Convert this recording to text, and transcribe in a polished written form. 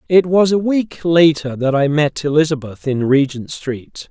It was a week later that I met Elizabeth in Regent Street.